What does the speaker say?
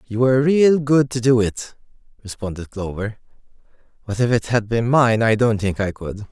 "You were real good to do it," responded Clover. "But if it had been mine, I don't think I could.